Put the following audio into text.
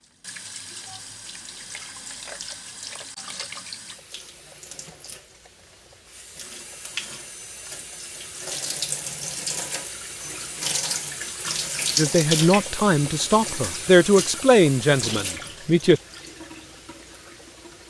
That they had not time to stop her. They're to explain, gentlemen. Meet you.